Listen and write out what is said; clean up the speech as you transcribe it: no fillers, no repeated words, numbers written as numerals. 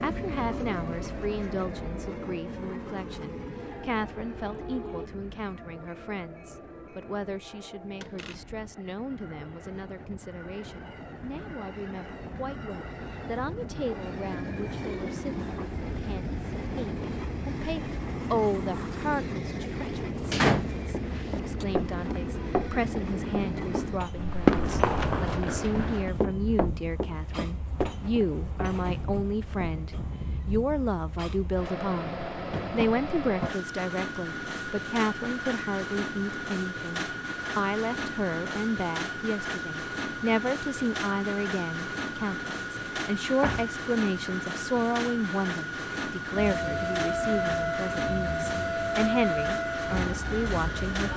After half an hour's free indulgence of grief and reflection, Catherine felt equal to encountering her friends, but whether she should make her distress known to them was another consideration. "Now I remember quite well that on the table round which they were sitting I found candies, ink, and paper." "Oh, the heartless, treacherous scoundrels!" exclaimed Dantès, pressing his hand to his throbbing brows. "Let me soon hear from you, dear Catherine. You are my only friend. Your love I do build upon." They went to breakfast directly, but Catherine could hardly eat anything. "I left her and Bath yesterday, never to see either again. Countenance and short exclamations of sorrowing wonder declared her to be receiving unpleasant news, and Henry, earnestly watching her